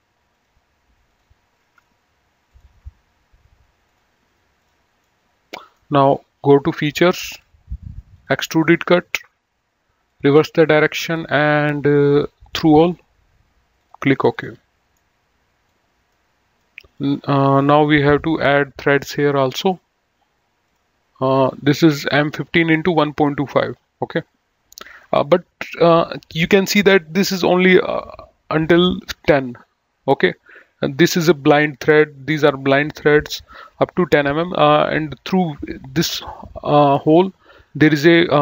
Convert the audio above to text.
Now go to features, extruded cut, reverse the direction and through all, click OK. Now we have to add threads here also. This is M15 into 1.25. Okay, but you can see that this is only until 10. Okay, and this is a blind thread. These are blind threads up to 10 mm, and through this hole there is a